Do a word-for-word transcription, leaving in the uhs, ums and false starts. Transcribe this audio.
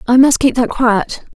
I must keep that quiet.